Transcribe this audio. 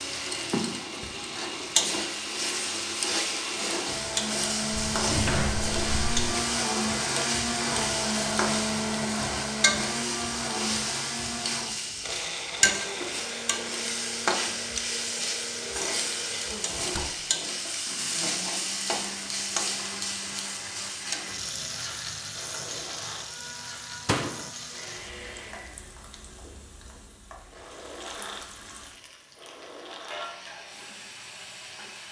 (no speech)